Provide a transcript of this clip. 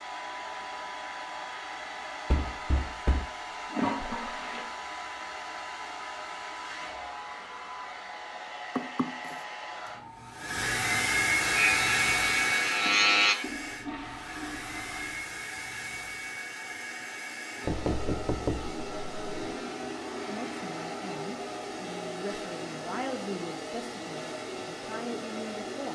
Referee wildly with festival and quietly